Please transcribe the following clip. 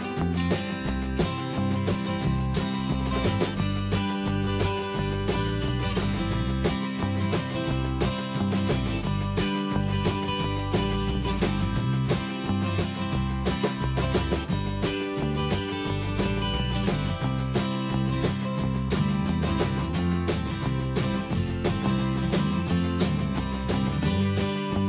(no speech)